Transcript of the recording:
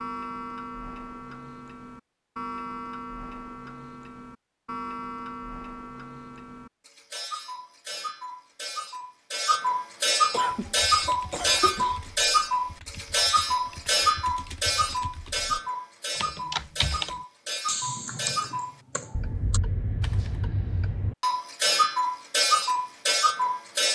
(no speech)